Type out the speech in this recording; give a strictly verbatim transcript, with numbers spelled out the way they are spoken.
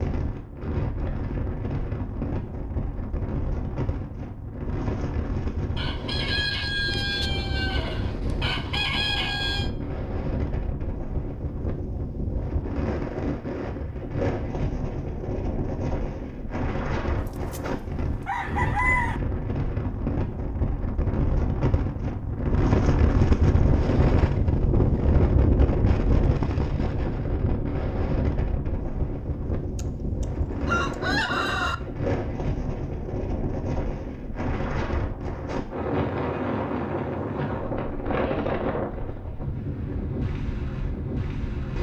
(no speech)